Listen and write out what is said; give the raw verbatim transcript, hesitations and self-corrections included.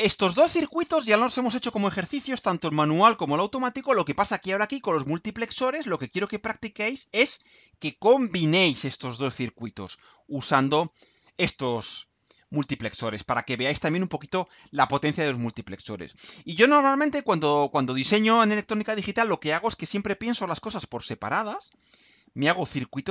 Estos dos circuitos ya los hemos hecho como ejercicios, tanto el manual como el automático. Lo que pasa que ahora aquí con los multiplexores, lo que quiero que practiquéis es que combinéis estos dos circuitos usando estos multiplexores, para que veáis también un poquito la potencia de los multiplexores. Y yo normalmente cuando, cuando diseño en electrónica digital, lo que hago es que siempre pienso las cosas por separadas, me hago circuitos